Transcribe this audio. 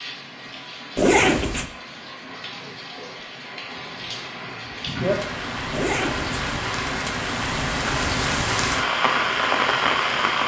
Yep.